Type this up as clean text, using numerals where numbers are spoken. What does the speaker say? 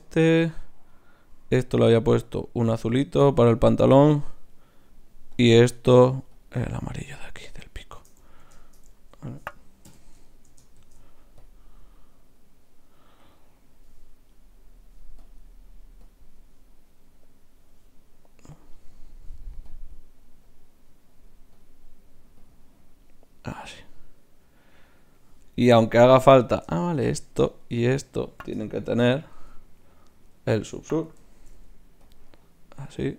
Esto le había puesto un azulito para el pantalón. Y esto, el amarillo de aquí, del pico. Así. Y aunque haga falta, vale, esto y esto tienen que tener el subsur. Así.